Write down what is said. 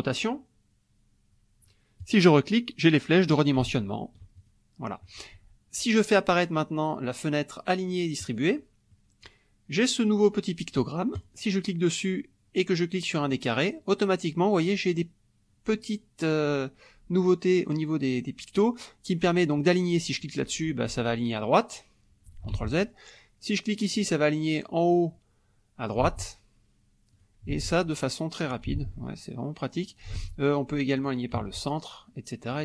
rotation. Si je reclique, j'ai les flèches de redimensionnement. Voilà. Si je fais apparaître maintenant la fenêtre alignée et distribuée, j'ai ce nouveau petit pictogramme. Si je clique dessus et que je clique sur un des carrés, automatiquement, vous voyez, j'ai des petites nouveautés au niveau des pictos qui me permet donc d'aligner. Si je clique là-dessus, ça va aligner à droite. CTRL Z. Si je clique ici, ça va aligner en haut à droite. Et ça de façon très rapide. Ouais, c'est vraiment pratique. On peut également aligner par le centre, etc.